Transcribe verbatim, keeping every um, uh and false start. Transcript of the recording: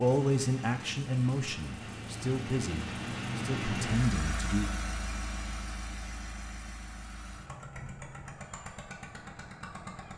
always in action and motion, still busy, still pretending to be.